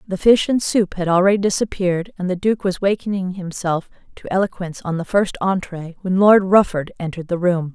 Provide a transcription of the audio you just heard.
The fish and soup had already disappeared, and the Duke was wakening himself to eloquence on the first entree when Lord Rufford entered the room.